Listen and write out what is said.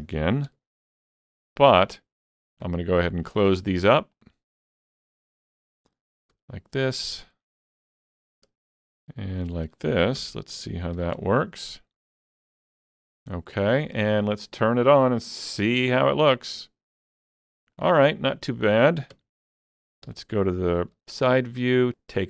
again. But I'm going to go ahead and close these up like this and like this. Let's see how that works. Okay, and let's turn it on and see how it looks. All right, not too bad. Let's go to the side view, take